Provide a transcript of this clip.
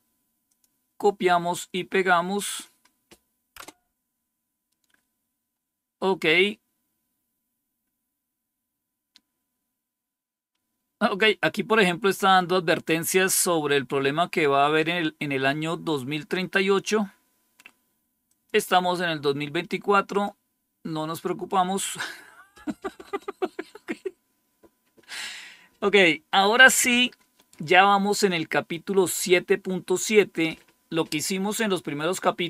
Copiamos y pegamos. Ok. Ok, aquí por ejemplo está dando advertencias sobre el problema que va a haber en el año 2038. Estamos en el 2024, no nos preocupamos. Ok, ahora sí, ya vamos en el capítulo 7.7. Lo que hicimos en los primeros capítulos